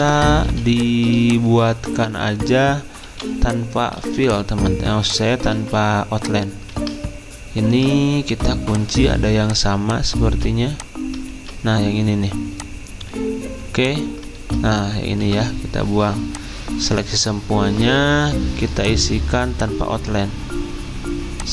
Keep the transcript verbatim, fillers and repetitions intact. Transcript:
Kita dibuatkan aja tanpa fill teman-teman, saya tanpa outline. Ini kita kunci, ada yang sama sepertinya. Nah yang ini nih. Oke, nah ini ya, kita buang. Seleksi semuanya, kita isikan tanpa outline.